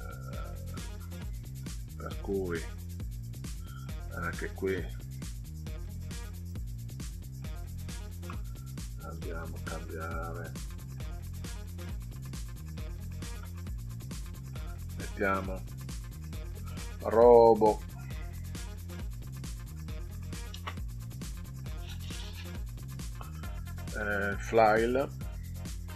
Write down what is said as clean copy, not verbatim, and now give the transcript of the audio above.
per cui anche qui andiamo a cambiare, mettiamo robo, file